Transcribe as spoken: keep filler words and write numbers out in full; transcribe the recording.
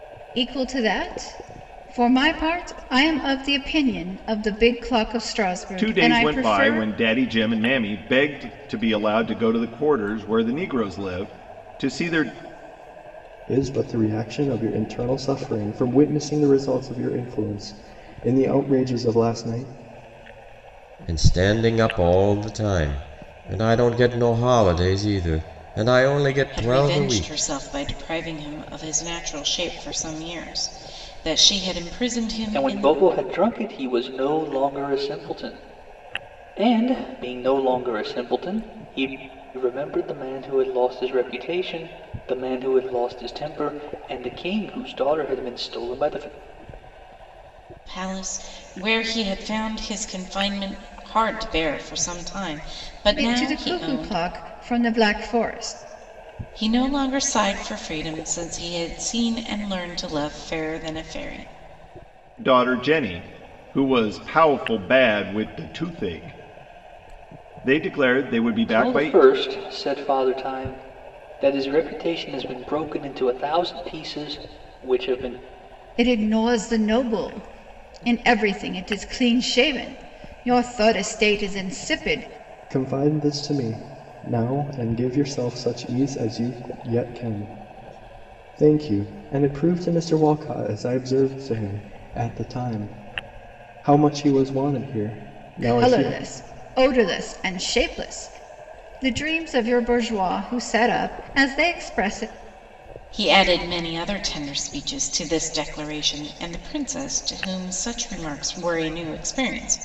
equal to that? For my part, I am of the opinion of the big clock of Strasbourg. Two days went prefer... by when Daddy Jim and Mammy begged to be allowed to go to the quarters where the Negroes lived to see their... is but the reaction of your internal suffering from witnessing the results of your influence in the outrages of last night. And standing up all the time. And I don't get no holidays either. And I only get twelve a week. Had revenged herself by depriving him of his natural shape for some years. That she had imprisoned him. And when in Bobo had drunk it, he was no longer a simpleton. And, being no longer a simpleton, he remembered the man who had lost his reputation, the man who had lost his temper, and the king whose daughter had been stolen by the palace, where he had found his confinement hard to bear for some time, but now to the cuckoo clock from the Black Forest. He no longer sighed for freedom, since he had seen and learned to love fairer than a fairy. Daughter Jenny, who was powerful bad with the toothache. They declared they would be back by... first, said Father Time, that his reputation has been broken into a thousand pieces, which have been... It ignores the noble. In everything it is clean-shaven. Your third estate is insipid. Confide this to me, now, and give yourself such ease as you yet can. Thank you, and it proved to Mister Walcott, as I observed to him at the time, how much he was wanted here. Now Colorless, odorless, and shapeless. The dreams of your bourgeois who set up, as they express it. He added many other tender speeches to this declaration, and the princess, to whom such remarks were a new experience,